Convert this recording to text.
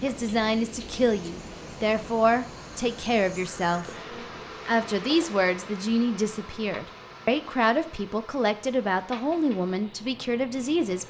His design is to kill you. Therefore, take care of yourself." After these words, the genie disappeared. A great crowd of people collected about the holy woman to be cured of diseases